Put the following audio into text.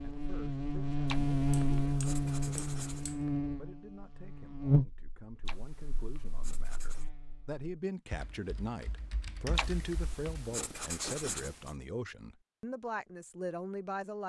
At first, but it did not take him long to come to one conclusion on the matter: that he had been captured at night, thrust into the frail boat, and set adrift on the ocean. In the blackness lit only by the light